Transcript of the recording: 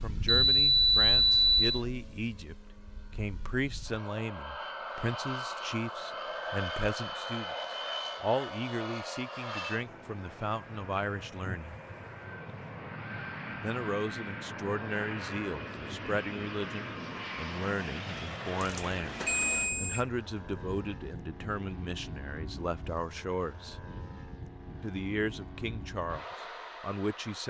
From Germany, France, Italy, Egypt came priests and laymen, princes, chiefs, and peasant students, all eagerly seeking to drink from the fountain of Irish learning. Then arose an extraordinary zeal for spreading religion and learning in foreign lands, and hundreds of devoted and determined missionaries left our shores. To the ears of King Charles, on which he set